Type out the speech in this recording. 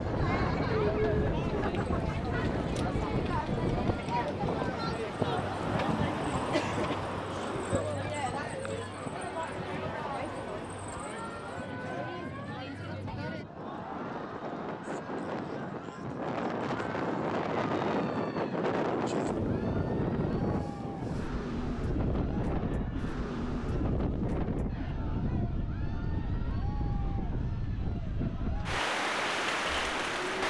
(no speech)